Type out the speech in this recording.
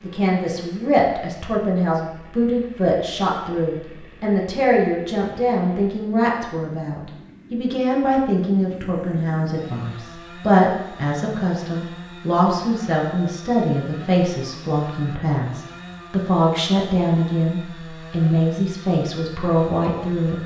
The canvas ripped as Torpenhow's booted foot shot through, and the terrier jumped down, thinking rats were about. He began by thinking of Torpenhow's advice, but, as of custom, lost himself in the study of the faces flocking past. The fog shut down again, and Maisie's face was pearl white through it.